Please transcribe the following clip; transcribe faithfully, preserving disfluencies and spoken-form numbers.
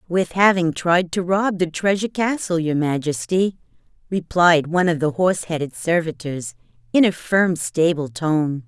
"With having tried to rob the treasure castle, your majesty," replied one of the horse-headed servitors in a firm, stable tone.